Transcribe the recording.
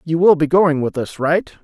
You will be going with us, right?